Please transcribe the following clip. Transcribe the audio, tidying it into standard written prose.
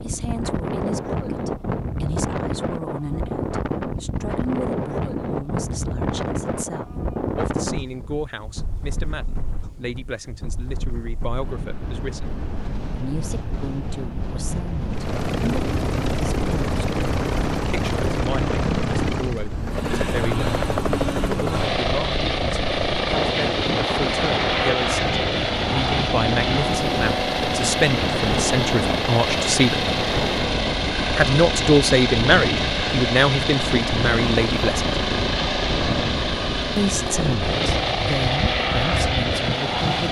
His hands were in his pocket, and his eyes were on an ant, struggling with a burden almost as large as itself. Of the scene in Gore House, Mr. Madden, Lady Blessington's literary biographer, has written, "The music room too was silent, and the door was closed." Picture it in my head as the door opened. It was very loud. Yellow satin, leading by a magnificent lamp suspended from the centre of the arched ceiling. Had not D'Orsay been married, he would now have been free to marry Lady Blessington. Please tell me, then, perhaps